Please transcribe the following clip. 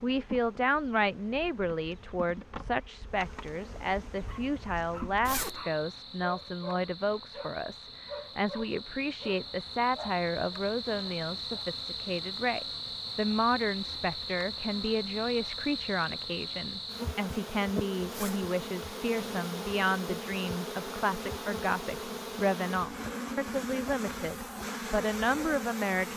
We feel downright neighborly toward such specters as the futile last ghost Nelson Lloyd evokes for us, as we appreciate the satire of Rose O'Neill's sophisticated ray. The modern specter can be a joyous creature on occasion, as he can be when he wishes fearsome beyond the dreams of classic or Gothic revenants, comparatively limited, but a number of American